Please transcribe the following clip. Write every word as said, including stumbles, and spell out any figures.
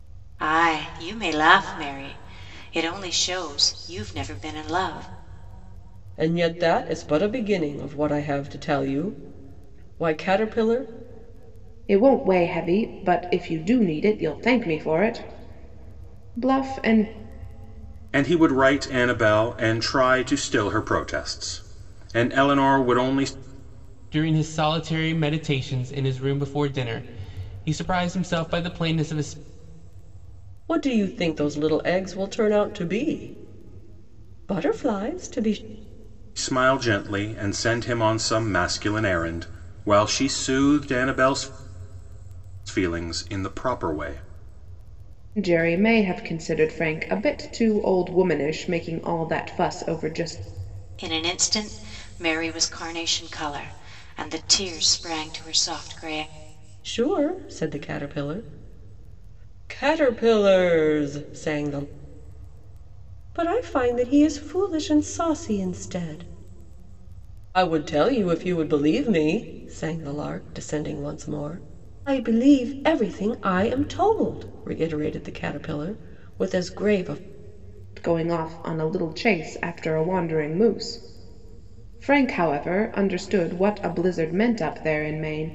Ay, you may laugh, Mary, it only shows you've never been in love. And yet that is but a beginning of what I have to tell you. Why, Caterpillar, it won't weigh heavy, but if you do need it, you'll thank me for it. Bluff and... And he would write Annabel and try to still her protests. And Eleanor would only... During his solitary meditations in his room before dinner, he surprised himself by the plainness of his... What do you think those little eggs will turn out to be? Butterflies, to be... Smile gently and send him on some masculine errand, while she soothed Annabel's feelings in the proper way. Jerry may have considered Frank a bit too old-womanish, making all that fuss over just... In an instant, Mary was carnation color, and the tears sprang to her soft gray. Sure, said the Caterpillar. Caterpillars, sang the... But I find that he is foolish and saucy instead. I would tell you if you would believe me, sang the Lark, descending once more. I believe everything I am told, reiterated the Caterpillar, with as grave a... going off on a little chase after a wandering moose. Frank, however, understood what a blizzard meant up there in Maine,